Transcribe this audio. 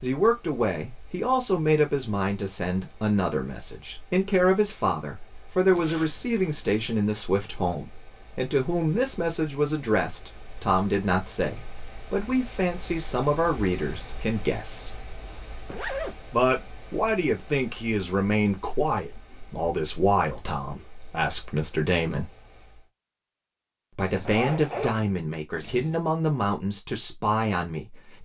As he worked away, he also made up his mind to send another message, in care of his father, for there was a receiving station in the Swift home, and to whom this message was addressed Tom did not say, but we fancy some of our readers can guess. "But why do you think he has remained quiet all this while, Tom?" asked Mr. Damon. "By the band of diamond makers hidden among the mountains to spy on me.